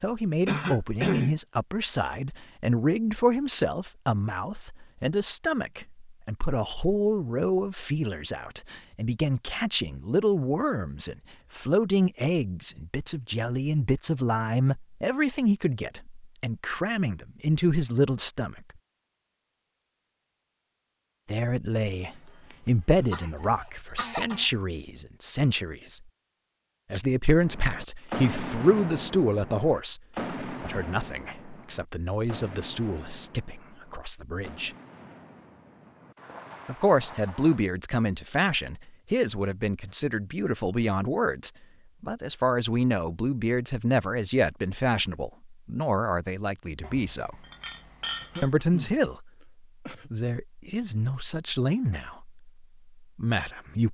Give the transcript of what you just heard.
So he made an opening in his upper side, and rigged for himself a mouth and a stomach, and put a whole row of feelers out, and began catching little worms and floating eggs and bits of jelly and bits of lime, everything he could get, and cramming them into his little stomach. There it lay, embedded in the rock for centuries and centuries. As the appearance passed, he threw the stool at the horse, but heard nothing except the noise of the stool skipping across the bridge. Of course, had Bluebeard's come into fashion, his would have been considered beautiful beyond words. But as far as we know, Bluebeards have never as yet been fashionable, nor are they likely to be so. Pemberton's Hill. There is no such lane now. Madam, you